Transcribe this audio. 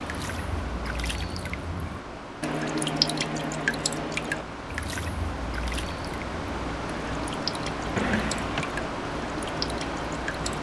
(no speech)